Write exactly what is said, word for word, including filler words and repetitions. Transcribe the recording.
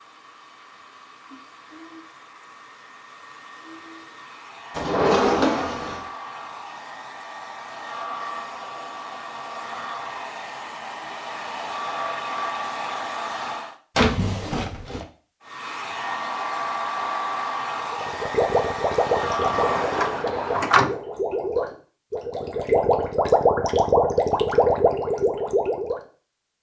(no speech)